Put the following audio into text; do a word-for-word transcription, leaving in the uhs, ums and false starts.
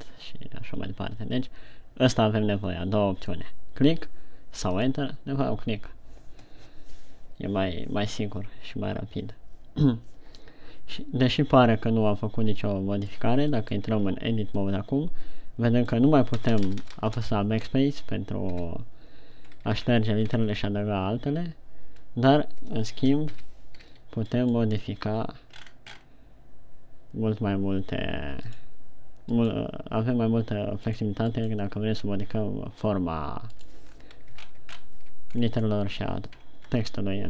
și așa mai departe. Deci ăsta avem nevoie, a doua opțiune. Click sau Enter, de fapt click. E mai, mai sigur și mai rapid. Și deși pare că nu am făcut nicio modificare, dacă intrăm în Edit Mode acum, vedem că nu mai putem apăsa Backspace pentru a șterge literele și adăuga altele, dar în schimb putem modifica mult mai multe, mul, avem mai multă flexibilitate dacă vrem să modificăm forma literelor și a textului în